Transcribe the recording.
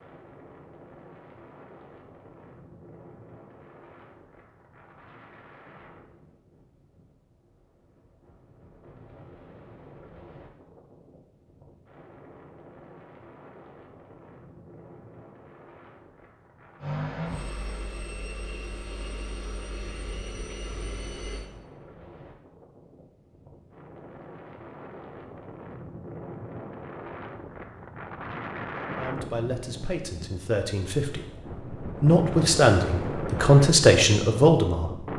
By Letters Patent in 1350, notwithstanding the contestation of Voldemar.